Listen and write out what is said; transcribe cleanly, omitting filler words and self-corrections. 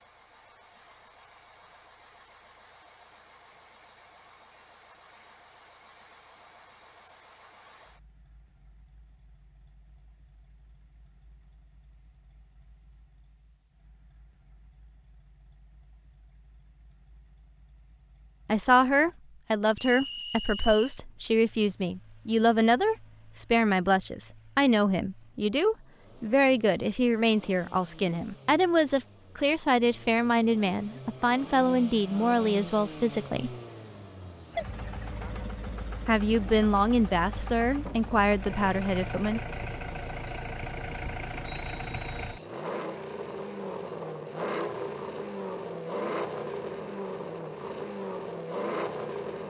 I saw her, I loved her, I proposed, she refused me. You love another? Spare my blushes. I know him. You do? Very good. If he remains here, I'll skin him. Adam was a clear-sighted, fair-minded man, a fine fellow indeed, morally as well as physically. Have you been long in Bath, sir? Inquired the powder-headed footman.